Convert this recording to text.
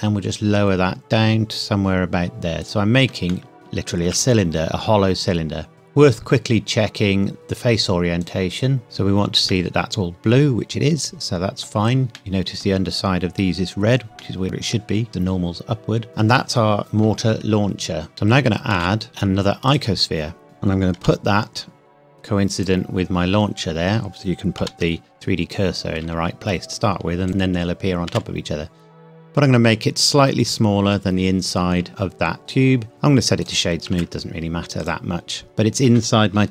and we'll just lower that down to somewhere about there. So I'm making literally a cylinder, a hollow cylinder. Worth quickly checking the face orientation. So we want to see that that's all blue, which it is, so that's fine. You notice the underside of these is red, which is where it should be. The normal's upward. And that's our mortar launcher. So I'm now going to add another icosphere, and I'm going to put that coincident with my launcher there. Obviously you can put the 3D cursor in the right place to start with, and then they'll appear on top of each other. But I'm going to make it slightly smaller than the inside of that tube. I'm going to set it to shade smooth, doesn't really matter that much. But it's inside my